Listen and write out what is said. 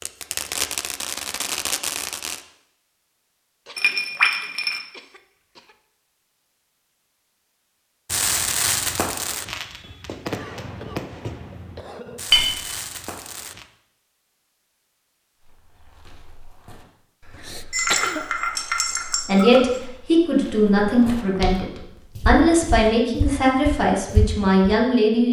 And yet he could do nothing to prevent it, unless by making the sacrifice which my young lady